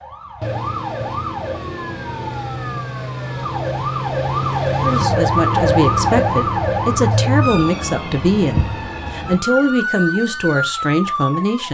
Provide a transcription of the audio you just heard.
As much as we expected, it's a terrible mix-up to be in, until we become used to our strange combination.